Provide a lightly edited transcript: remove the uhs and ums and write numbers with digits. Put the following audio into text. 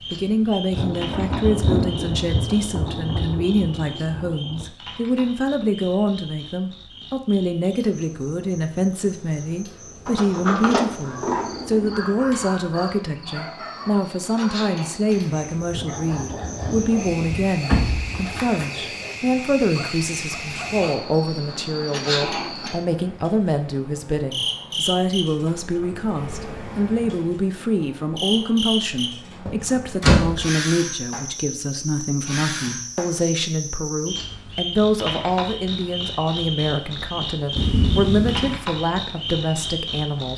beginning by making their factories, buildings and sheds decent and convenient like their homes. They would infallibly go on to make them not merely negatively good, inoffensive maybe, but even beautiful, so that the glorious art of architecture, now for some time slain by commercial greed, would be born again and flourish. Man further increases his control over the material world by making other men do his bidding. Society will thus be recast, and labor will be free from all compulsion, except the compulsion of nature, which gives us nothing for nothing. Civilization in Peru, and those of all the Indians on the American continent, were limited for lack of domestic animals.